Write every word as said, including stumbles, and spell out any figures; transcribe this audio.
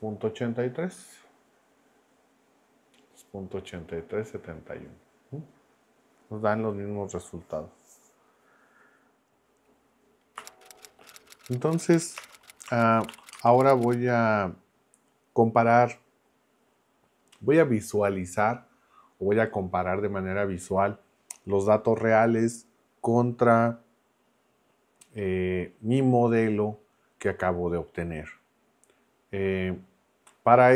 punto ochenta y tres. punto ochenta y tres setenta y uno. Nos dan los mismos resultados. Entonces, uh, ahora voy a comparar, voy a visualizar, o voy a comparar de manera visual los datos reales contra eh, mi modelo que acabo de obtener. Eh, para